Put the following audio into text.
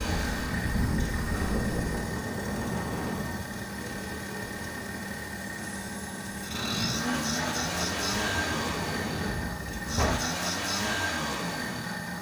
(no speech)